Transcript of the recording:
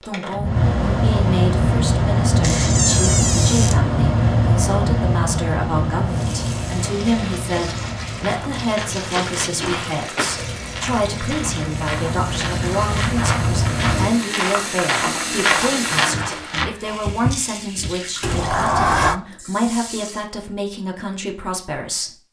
Tongbo being made First Minister and Chief of the Jin family, consulted the Master about government, and to him he said, "Let the heads of offices be heads. Try to please him by the adoption of the wrong principles, and you will fail." He again asked if there were one sentence which, if acted upon, might have the effect of making a country prosperous.